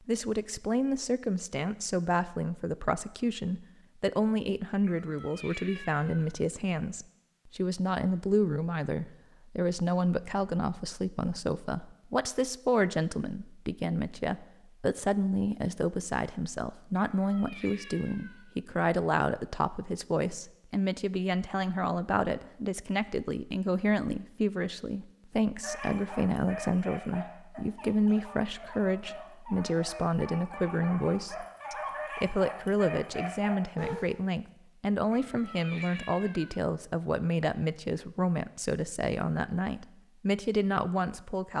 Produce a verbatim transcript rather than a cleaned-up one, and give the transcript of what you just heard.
This would explain the circumstance so baffling for the prosecution that only eight hundred rubles were to be found in Mitya's hands. She was not in the blue room either. There was no one but Kalganov asleep on the sofa. "What's this for, gentlemen?" began Mitya, but suddenly, as though beside himself, not knowing what he was doing, he cried aloud at the top of his voice. And Mitya began telling her all about it, disconnectedly, incoherently, feverishly. "Thanks, Agrafena Alexandrovna. You've given me fresh courage," Mitya responded in a quivering voice. Ippolit Kirillovitch examined him at great length, and only from him learnt all the details of what made up Mitya's romance, so to say, on that night. Mitya did not once pull